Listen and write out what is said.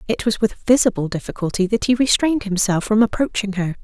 It was with visible difficulty that he restrained himself from approaching her.